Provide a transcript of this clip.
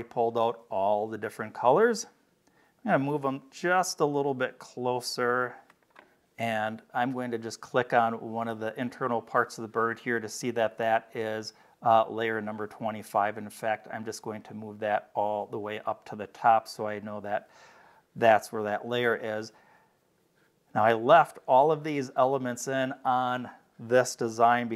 pulled out all the different colors. I'm going to move them just a little bit closer, and I'm going to just click on one of the internal parts of the bird here to see that that is layer number 25. In fact, I'm just going to move that all the way up to the top so I know that that's where that layer is. Now I left all of these elements in on this design